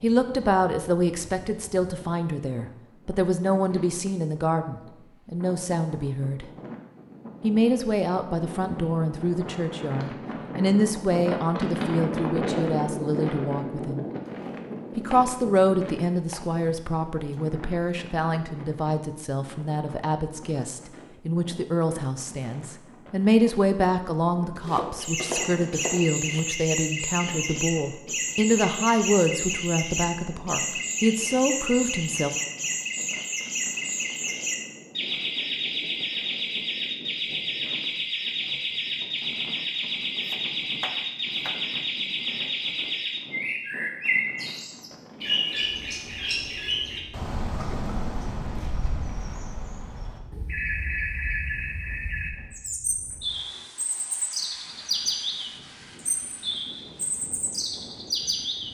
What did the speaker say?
He looked about as though he expected still to find her there, but there was no one to be seen in the garden, and no sound to be heard. He made his way out by the front door and through the churchyard, and in this way onto the field through which he had asked Lily to walk with him. He crossed the road at the end of the squire's property, where the parish of Allington divides itself from that of Abbot's Guest, in which the Earl's house stands, and made his way back along the copse which skirted the field in which they had encountered the bull, into the high woods which were at the back of the park. He had so proved himself